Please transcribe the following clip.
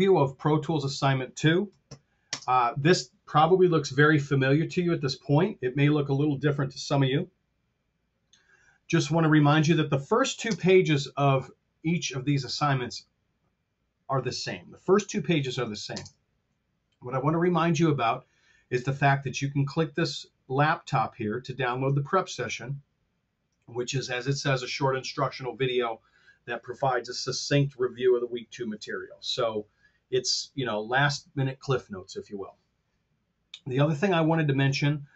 Of Pro Tools Assignment 2. This probably looks very familiar to you at this point. It may look a little different to some of you. Just want to remind you that the first 2 pages of each of these assignments are the same. The first 2 pages are the same. What I want to remind you about is the fact that you can click this laptop here to download the prep session, which is, as it says, a short instructional video that provides a succinct review of the week 2 material. So it's, last minute cliff notes, if you will. The other thing I wanted to mention